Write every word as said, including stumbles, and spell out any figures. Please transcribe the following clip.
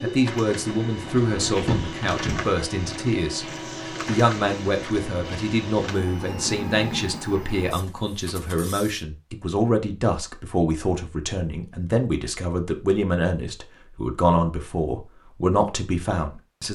At these words the woman threw herself on the couch and burst into tears. The young man wept with her, but he did not move and seemed anxious to appear unconscious of her emotion. It was already dusk before we thought of returning, and then we discovered that William and Ernest, who had gone on before, were not to be found.